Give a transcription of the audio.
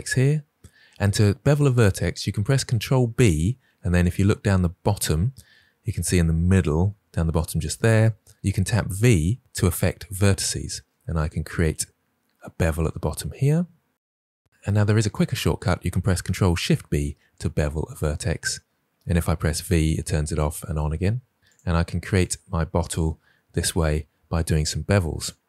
here, and to bevel a vertex you can press Ctrl B, and then if you look down the bottom you can see in the middle, down the bottom just there, you can tap V to affect vertices, and I can create a bevel at the bottom here. And now there is a quicker shortcut. You can press Ctrl Shift B to bevel a vertex, and if I press V it turns it off and on again, and I can create my bottle this way by doing some bevels.